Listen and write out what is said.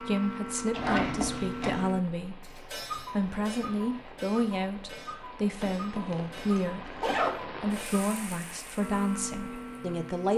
Jim had slipped out to speak to Allenby, and presently, going out, they found the hall clear, and the floor waxed for dancing. At the light